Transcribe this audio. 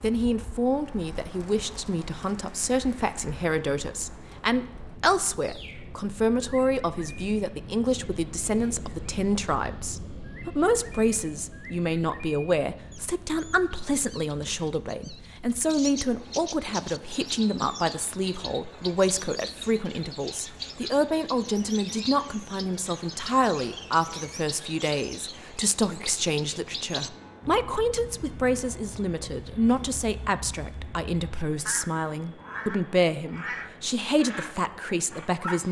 Then he informed me that he wished me to hunt up certain facts in Herodotus, and elsewhere, confirmatory of his view that the English were the descendants of the 10 tribes. But most braces, you may not be aware, slip down unpleasantly on the shoulder blade, and so lead to an awkward habit of hitching them up by the sleeve hole of the waistcoat at frequent intervals. The urbane old gentleman did not confine himself entirely, after the first few days, to stock exchange literature. My acquaintance with braces is limited, not to say abstract, I interposed, smiling. Couldn't bear him. She hated the fat crease at the back of his neck.